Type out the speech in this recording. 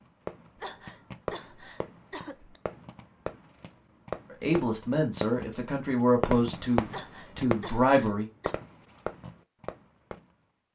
Ablest men, sir, if the country were opposed to bribery.